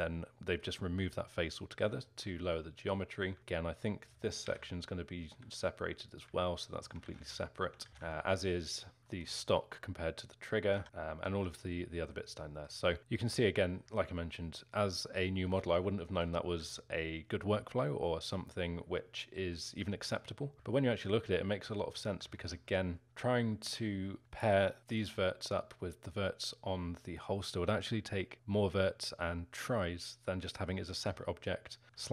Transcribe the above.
then they've just removed that face altogether to lower the geometry. Again, I think this section is going to be separated as well, so that's completely separate, as is the stock compared to the trigger, and all of the other bits down there. So you can see, again, like I mentioned, as a new model, I wouldn't have known that was a good workflow or something which is even acceptable. But when you actually look at it, it makes a lot of sense, because again, trying to pair these verts up with the verts on the holster would actually take more verts and tries than just having it as a separate object,